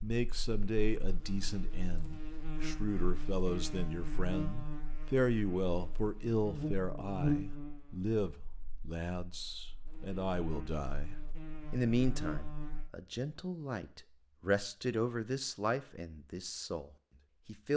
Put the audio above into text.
Make someday a decent end, shrewder fellows than your friend. Fare you well, for ill fare I. Live, lads, and I will die. In the meantime, a gentle light rested over this life and this soul. He filled